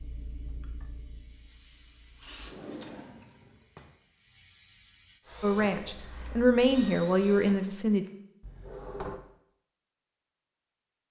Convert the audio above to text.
A ranch, and remain here while you are in the vicinity.